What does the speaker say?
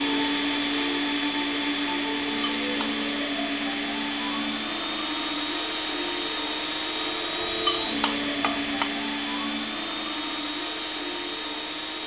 (no speech)